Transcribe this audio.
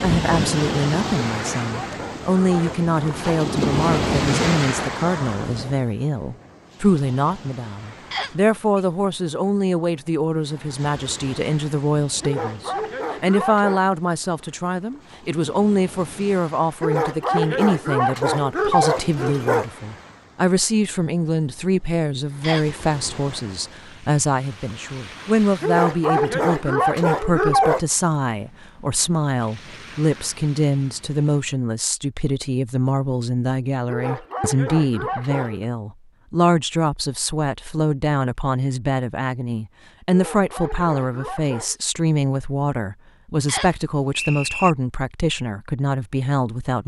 I have absolutely nothing, my son. Only you cannot have failed to remark that His Eminence the Cardinal is very ill. Truly not, madame. Therefore the horses only await the orders of His Majesty to enter the royal stables. And if I allowed myself to try them, it was only for fear of offering to the king anything that was not positively wonderful. I received from England 3 pairs of very fast horses, as I have been assured. When wilt thou be able to open for any purpose but to sigh or smile, lips condemned to the motionless stupidity of the marbles in thy gallery? Is indeed very ill. Large drops of sweat flowed down upon his bed of agony, and the frightful pallor of a face streaming with water was a spectacle which the most hardened practitioner could not have beheld without